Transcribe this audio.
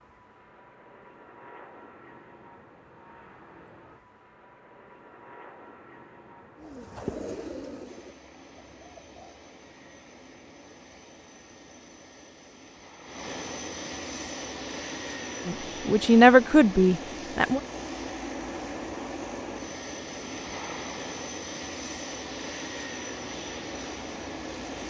Which he never could be.